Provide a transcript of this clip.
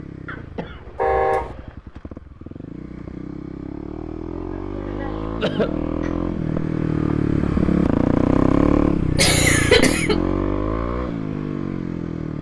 (no speech)